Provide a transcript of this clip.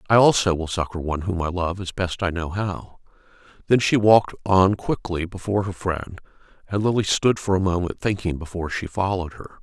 I also will succor one whom I love as best I know how." Then she walked on quickly before her friend, and Lily stood for a moment thinking before she followed her.